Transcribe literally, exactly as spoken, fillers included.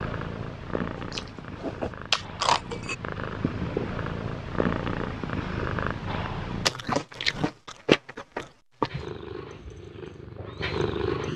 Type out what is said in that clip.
(no speech)